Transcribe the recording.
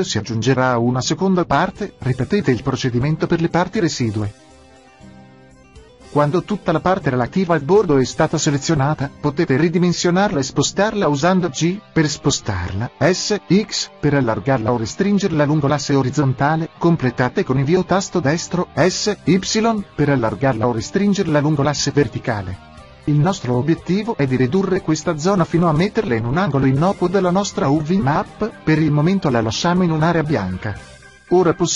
Si aggiungerà una seconda parte, ripetete il procedimento per le parti residue. Quando tutta la parte relativa al bordo è stata selezionata, potete ridimensionarla e spostarla usando G per spostarla, S, X per allargarla o restringerla lungo l'asse orizzontale, completate con invio tasto destro, S, Y per allargarla o restringerla lungo l'asse verticale. Il nostro obiettivo è di ridurre questa zona fino a metterla in un angolo innocuo della nostra UV map, per il momento la lasciamo in un'area bianca. Ora